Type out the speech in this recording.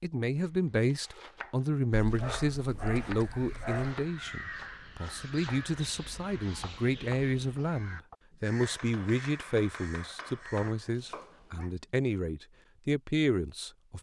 It may have been based on the remembrances of a great local inundation, possibly due to the subsidence of great areas of land. There must be rigid faithfulness to promises and, at any rate, the appearance of